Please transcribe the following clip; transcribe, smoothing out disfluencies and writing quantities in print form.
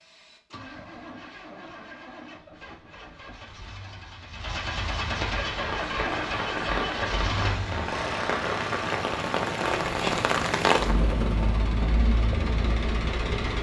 (no speech)